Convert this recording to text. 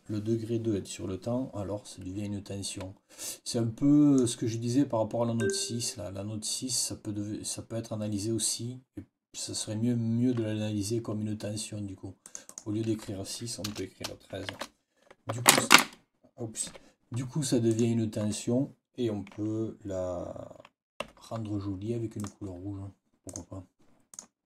le degré 2 est sur le temps, alors ça devient une tension. C'est un peu ce que je disais par rapport à la note 6. Là. La note 6, ça peut être analysé aussi, et ça serait mieux de l'analyser comme une tension du coup. Au lieu d'écrire 6, on peut écrire 13. Du coup, ça devient une tension, et on peut la rendre jolie avec une couleur rouge. Pourquoi pas.